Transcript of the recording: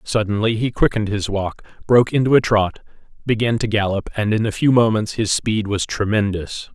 Suddenly he quickened his walk, broke into a trot, began to gallop, and in a few moments his speed was tremendous.